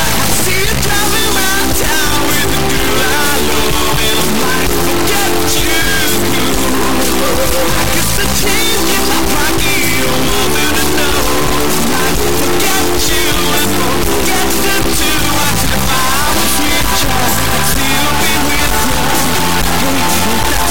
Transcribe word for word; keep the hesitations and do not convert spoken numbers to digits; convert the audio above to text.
(no speech)